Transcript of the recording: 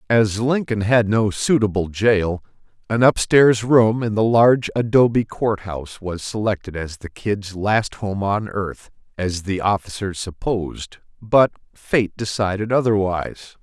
As Lincoln had no suitable jail, an upstairs room in the large adobe courthouse was selected as the kid's last home on earth, as the officers supposed, but fate decided otherwise.